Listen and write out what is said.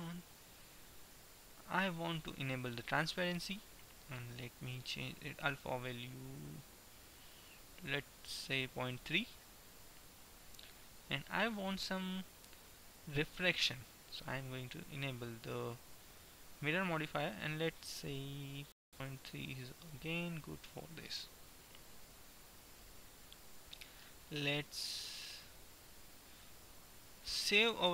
on. I want to enable the transparency, and let me change it alpha value, let's say 0.3, and I want some reflection, so I am going to enable the mirror modifier, and let's say 0.3 is again good for this. Let's save our